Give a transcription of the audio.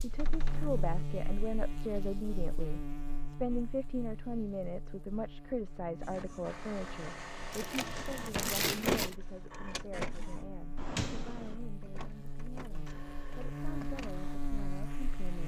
He took his tool basket and went upstairs obediently, spending 15 or 20 minutes with the much criticized article of furniture, which he expected was left away because it couldn't bear it with an ad. The violin bears on the piano, but it sounds better as a piano accompaniment.